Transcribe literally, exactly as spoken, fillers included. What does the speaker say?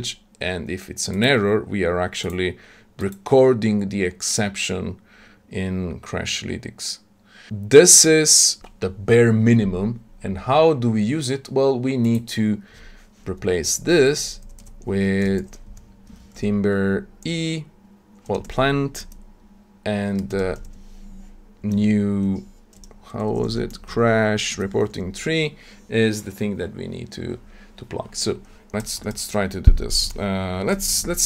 and if it's an error, we are actually recording the exception in Crashlytics. This is the bare minimum. And how do we use it? Well, we need to replace this with timber E, well, plant, and uh, new, how was it? Crash reporting tree is the thing that we need to to plug. So let's let's try to do this. Uh, let's let's